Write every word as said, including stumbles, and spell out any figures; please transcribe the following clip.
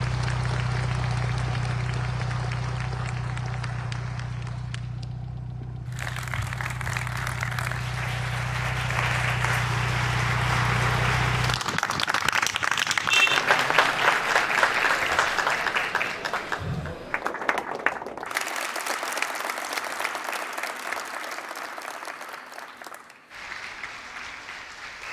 (no speech)